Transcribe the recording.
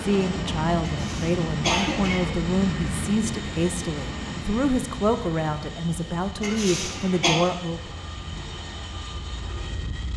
Seeing the child in a cradle in one corner of the room, he seized it hastily, threw his cloak around it, and was about to leave when the door opened.